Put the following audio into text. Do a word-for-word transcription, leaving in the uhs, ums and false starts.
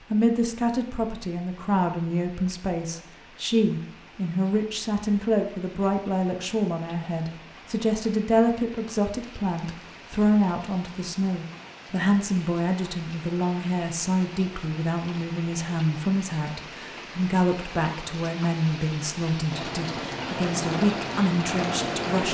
Amid the scattered property and the crowd in the open space, she, in her rich satin cloak with a bright lilac shawl on her head, suggested a delicate exotic plant thrown out onto the snow. The handsome boy adjutant with the long hair sighed deeply without removing his hand from his hat, and galloped back to where men were being slaughtered against a weak, unentrenched Russian